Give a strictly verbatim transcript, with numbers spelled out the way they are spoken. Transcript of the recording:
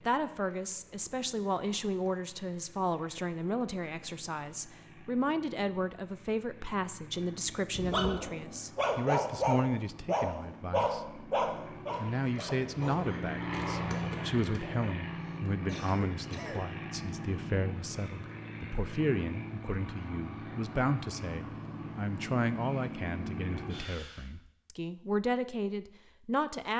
That of Fergus, especially while issuing orders to his followers during the military exercise, reminded Edward of a favorite passage in the description of Demetrius. He writes this morning that he's taken my advice, and now you say it's not a bad guess. She was with Helen, who had been ominously quiet since the affair was settled. The Porphyrion, according to you, was bound to say, I am trying all I can to get into the terra frame. Were dedicated not to